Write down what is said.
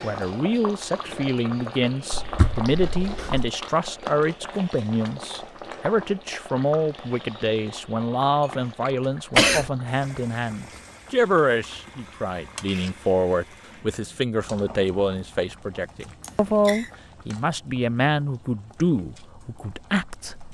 where the real sex feeling begins. Timidity and distrust are its companions. Heritage from old wicked days, when love and violence went often hand in hand. Gibberish, he cried, leaning forward, with his fingers on the table and his face projecting. Above all, he must be a man who could do, who could act.